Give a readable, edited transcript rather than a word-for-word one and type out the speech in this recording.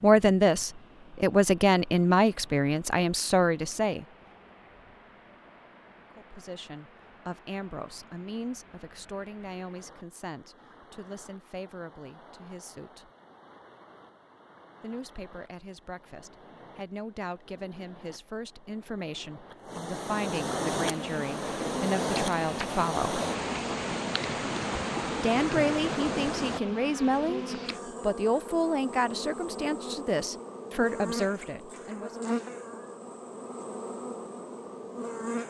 More than this, it was again, in my experience, I am sorry to say, the position of Ambrose, a means of extorting Naomi's consent to listen favorably to his suit. The newspaper at his breakfast had no doubt given him his first information of the finding of the grand jury and of the trial to follow. Dan Braley, he thinks he can raise melons, but the old fool ain't got a circumstance to this. Ferd observed it and was